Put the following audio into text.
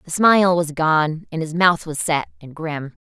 The smile was gone, and his mouth was set and grim.